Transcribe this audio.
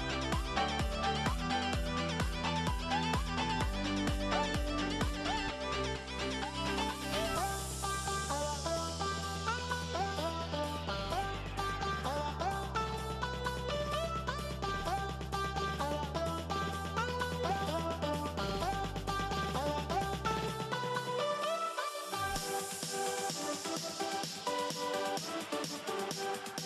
(no speech)